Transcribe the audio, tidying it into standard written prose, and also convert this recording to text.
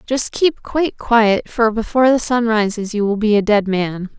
Just keep quite quiet, for before the sun rises you will be a dead man.